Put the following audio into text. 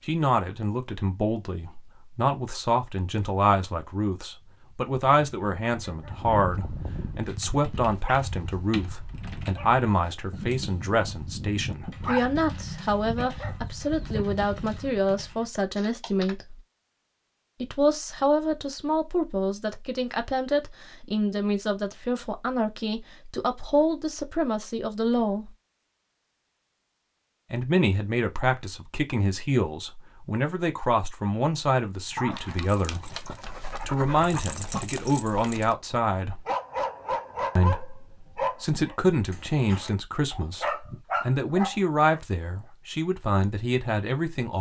She nodded and looked at him boldly, not with soft and gentle eyes like Ruth's, but with eyes that were handsome and hard, and that swept on past him to Ruth, and itemized her face and dress and station. We are not, however, absolutely without materials for such an estimate. It was, however, to small purpose that Keating attempted, in the midst of that fearful anarchy, to uphold the supremacy of the law. And many had made a practice of kicking his heels whenever they crossed from one side of the street to the other, to remind him to get over on the outside. And since it couldn't have changed since Christmas, and that when she arrived there, she would find that he had had everything all